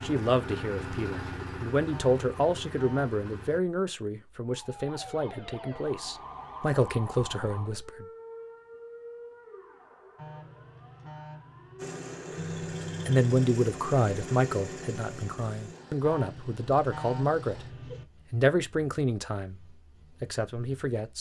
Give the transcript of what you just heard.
She loved to hear of Peter, and Wendy told her all she could remember in the very nursery from which the famous flight had taken place. Michael came close to her and whispered, and then Wendy would have cried if Michael had not been crying. A grown-up with a daughter called Margaret, and every spring cleaning time, except when he forgets,